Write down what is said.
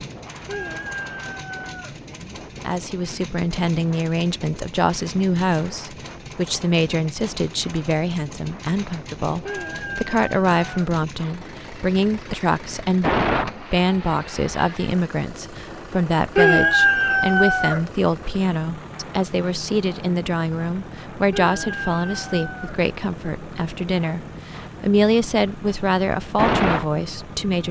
As he was superintending the arrangements of Joss's new house, which the Major insisted should be very handsome and comfortable, the cart arrived from Brompton, bringing the trucks and bandboxes of the immigrants from that village, and with them the old piano. As they were seated in the drawing-room, where Joss had fallen asleep with great comfort after dinner, Amelia said with rather a faltering voice to Major